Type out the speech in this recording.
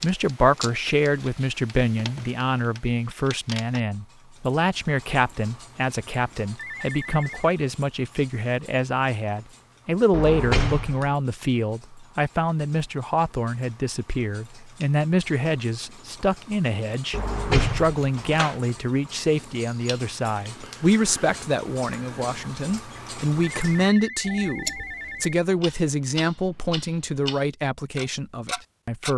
Mr. Barker shared with Mr. Benyon the honor of being first man in. The Latchmere captain, as a captain, had become quite as much a figurehead as I had. A little later, looking round the field, I found that Mr. Hawthorne had disappeared, and that Mr. Hedges, stuck in a hedge, was struggling gallantly to reach safety on the other side. We respect that warning of Washington, and we commend it to you, together with his example pointing to the right application of it.